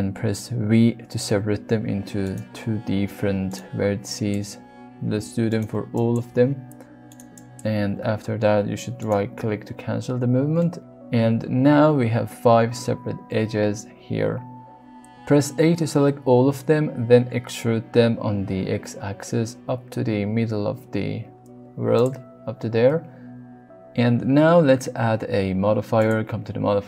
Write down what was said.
and press V to separate them into 2 different vertices. Let's do them for all of them. And after that you should right click to cancel the movement. And now we have 5 separate edges here. Press A to select all of them, then extrude them on the x-axis up to the middle of the world, up to there. And now let's add a modifier. Come to the modifier